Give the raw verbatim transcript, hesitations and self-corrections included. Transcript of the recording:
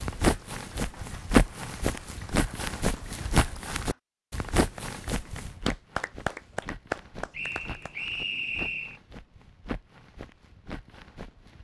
(no speech)